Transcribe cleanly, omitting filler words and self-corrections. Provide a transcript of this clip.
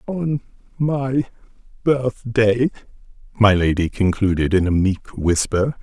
On my birthday, my lady concluded in a meek whisper,